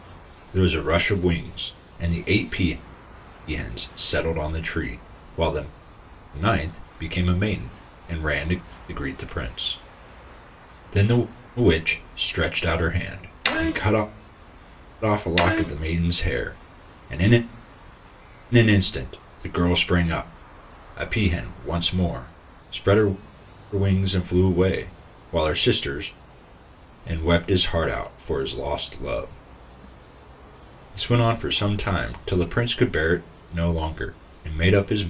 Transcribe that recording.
There was a rush of wings, and the 8 peahens settled on the tree, while the 9th became a maiden and ran to greet the prince. Then the witch stretched out her hand and cut off a lock of the maiden's hair, and in an instant the girl sprang up, a peahen once more, spread her wings and flew away, while her sisters and wept his heart out for his lost love. This went on for some time, till the prince could bear it no longer, and made up his